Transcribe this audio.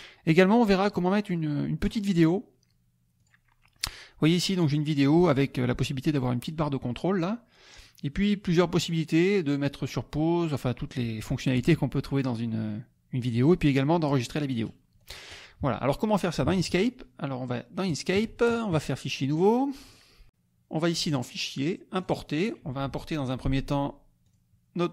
Également, on verra comment mettre une petite vidéo. Vous voyez ici, donc j'ai une vidéo avec la possibilité d'avoir une petite barre de contrôle là. Et puis plusieurs possibilités de mettre sur pause, enfin toutes les fonctionnalités qu'on peut trouver dans une vidéo, et puis également d'enregistrer la vidéo. Voilà, alors comment faire ça dans Inkscape? Alors on va dans Inkscape, on va faire fichier nouveau, on va ici dans fichier, importer, on va importer dans un premier temps